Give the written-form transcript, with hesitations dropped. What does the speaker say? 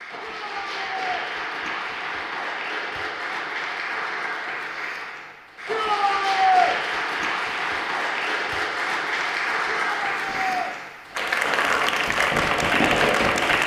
(no speech)